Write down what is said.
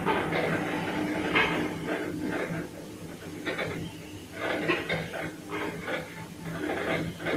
(no speech)